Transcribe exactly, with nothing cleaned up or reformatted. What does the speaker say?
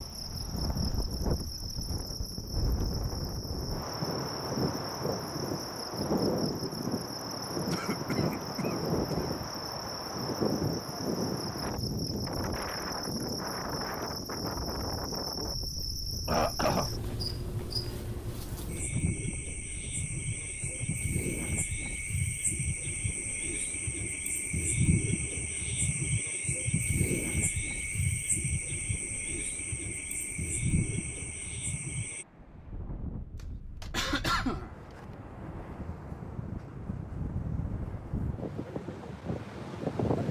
(no speech)